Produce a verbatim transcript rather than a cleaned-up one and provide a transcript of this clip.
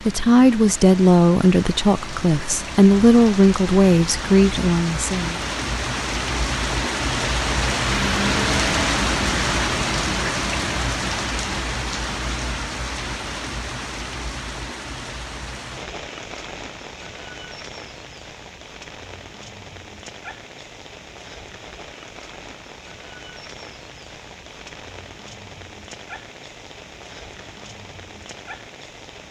The tide was dead low under the chalk cliffs, and the little wrinkled waves grieved along the sand.